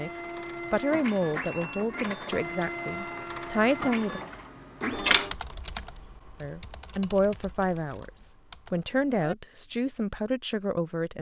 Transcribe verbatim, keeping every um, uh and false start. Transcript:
mixed, butter a mold that will hold the mixture exactly, tie it down with a and boil for five hours. When turned out, strew some powdered sugar over it